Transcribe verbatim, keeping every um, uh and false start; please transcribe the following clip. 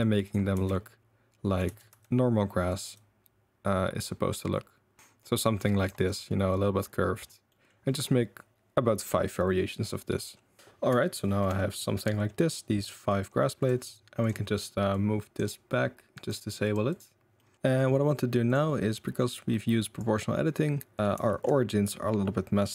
and making them look like normal grass uh, is supposed to look. So something like this, you know, a little bit curved. And just make about five variations of this. Alright, so now I have something like this, these five grass blades, and we can just uh, move this back, just disable it. And what I want to do now is, because we've used proportional editing, uh, our origins are a little bit messed